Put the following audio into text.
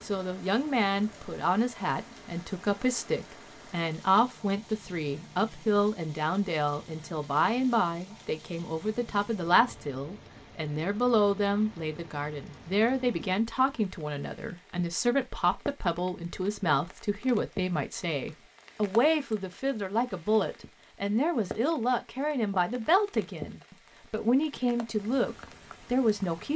So the young man put on his hat and took up his stick, and off went the three, up hill and down dale, until by and by they came over the top of the last hill, and there below them lay the garden. There they began talking to one another, and the servant popped the pebble into his mouth to hear what they might say. Away flew the fiddler like a bullet, and there was ill luck carrying him by the belt again. But when he came to look, there was no key